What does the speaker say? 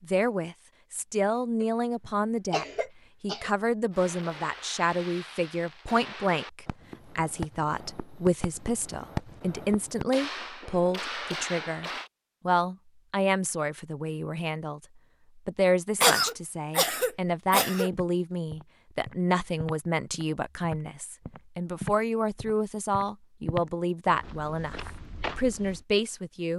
Therewith, still kneeling upon the deck, he covered the bosom of that shadowy figure point blank, as he thought, with his pistol, and instantly pulled the trigger. Well, I am sorry for the way you were handled, but there is this much to say, and of that you may believe me, that nothing was meant to you but kindness, and before you are through with us all, you will believe that well enough. Prisoners base with you,